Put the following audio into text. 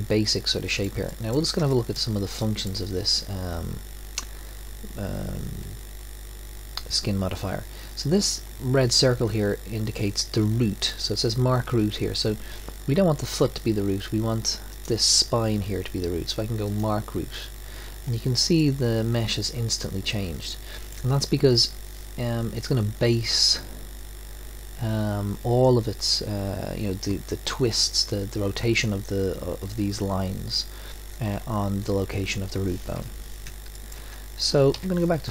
basic sort of shape here. Now we're just going to have a look at some of the functions of this skin modifier. So this red circle here indicates the root, so it says mark root here. So we don't want the foot to be the root, we want this spine here to be the root. So I can go mark root, and you can see the mesh has instantly changed, and that's because it's going to base all of its the twists, the rotation of these lines on the location of the root bone. So I'm going to go back to